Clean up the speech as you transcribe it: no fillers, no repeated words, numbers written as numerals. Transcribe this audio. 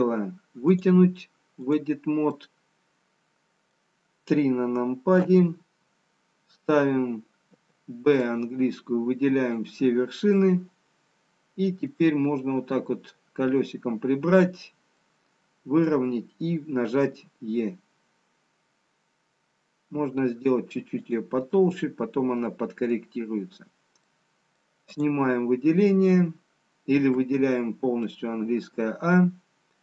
Вытянуть в Edit Mode 3 на нампаде. Ставим B английскую, выделяем все вершины. И теперь можно вот так вот колесиком прибрать, выровнять и нажать E. Можно сделать чуть-чуть ее потолще, потом она подкорректируется. Снимаем выделение или выделяем полностью английское А.